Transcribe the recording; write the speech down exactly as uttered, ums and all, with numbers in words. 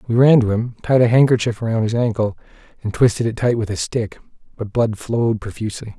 We ran to him, tied a handkerchief around his ankle, and twisted it tight with a stick, but blood flowed profusely.